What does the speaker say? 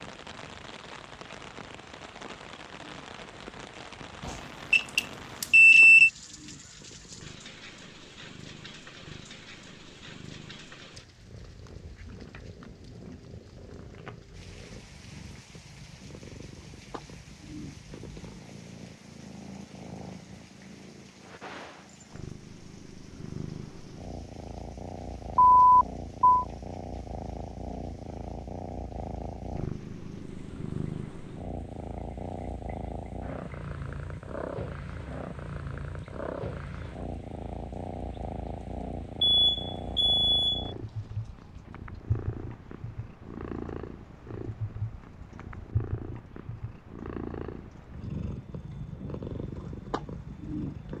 (no speech)